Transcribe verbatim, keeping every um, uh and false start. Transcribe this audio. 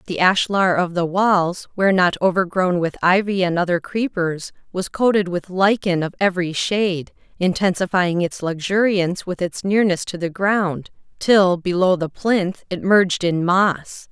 The ashlar of the walls, where not overgrown with ivy and other creepers, was coated with lichen of every shade, intensifying its luxuriance with its nearness to the ground, till, below the plinth, it merged in moss.